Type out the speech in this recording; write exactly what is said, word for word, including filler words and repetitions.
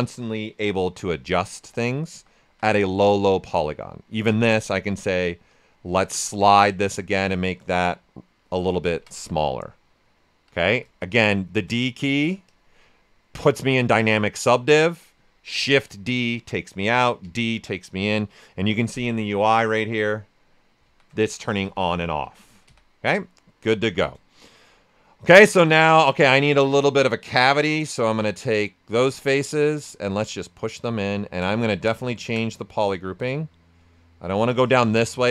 constantly able to adjust things at a low, low polygon. Even this, I can say, let's slide this again and make that a little bit smaller. Okay, again, the D key puts me in dynamic subdiv. Shift D takes me out, D takes me in, and you can see in the U I right here, this turning on and off. Okay, good to go. Okay, so now, okay, I need a little bit of a cavity, so I'm going to take those faces and let's just push them in, and I'm going to definitely change the poly grouping. I don't want to go down this way.